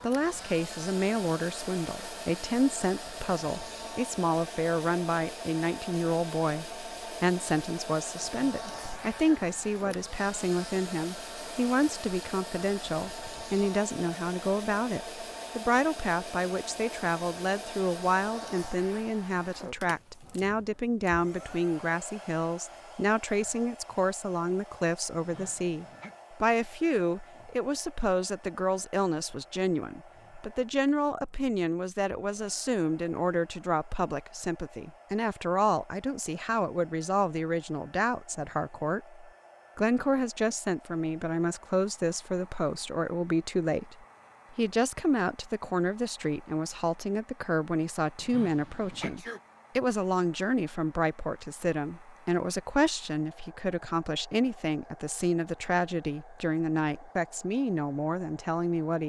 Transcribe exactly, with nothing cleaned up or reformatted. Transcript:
The last case is a mail-order swindle, a ten-cent puzzle, a small affair run by a nineteen-year-old boy, and sentence was suspended. I think I see what is passing within him. He wants to be confidential, and he doesn't know how to go about it. The bridle path by which they traveled led through a wild and thinly inhabited tract, now dipping down between grassy hills, now tracing its course along the cliffs over the sea. By a few, it was supposed that the girl's illness was genuine, but the general opinion was that it was assumed in order to draw public sympathy. And after all, I don't see how it would resolve the original doubt, said Harcourt. Glencore has just sent for me, but I must close this for the post, or it will be too late. He had just come out to the corner of the street and was halting at the curb when he saw two men approaching. It was a long journey from Bryport to Sidham, and it was a question if he could accomplish anything at the scene of the tragedy during the night. It affects me no more than telling me what he